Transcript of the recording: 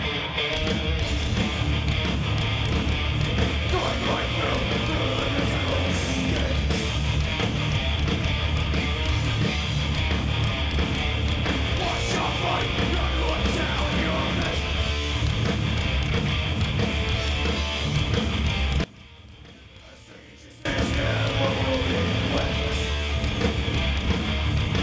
(no speech)